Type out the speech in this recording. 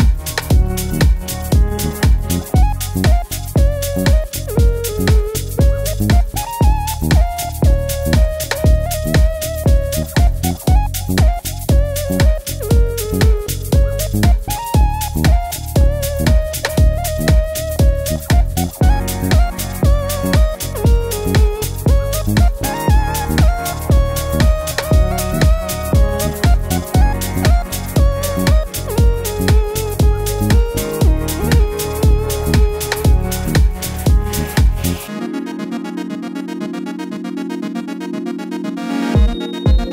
(no speech)